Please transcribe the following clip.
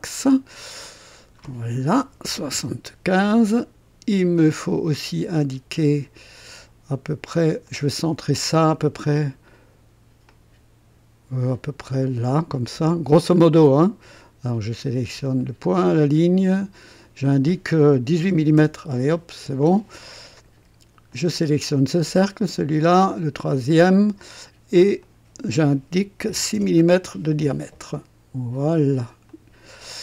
Voilà, 75. Il me faut aussi indiquer à peu près, je vais centrer ça à peu près là, comme ça, grosso modo. Hein. Alors je sélectionne le point, la ligne, j'indique 18 mm, allez hop, c'est bon. Je sélectionne ce cercle, celui-là, le troisième, et j'indique 6 mm de diamètre. Voilà.